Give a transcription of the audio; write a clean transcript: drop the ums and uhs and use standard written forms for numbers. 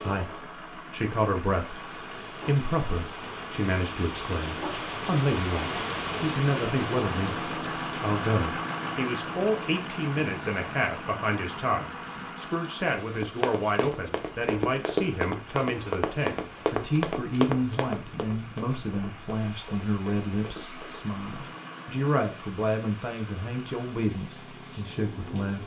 "I..." She caught her breath. "Improper," she managed to exclaim. "Unladylike. You can never think well of me. I'll go." He was full 18 minutes and a half behind his time. Scrooge sat with his door wide open, that he might see him come into the tent. Her teeth were even white, and most of them flashed when her red lips smiled. "You're right for blabbing things that hain't your business," he shook with laughter.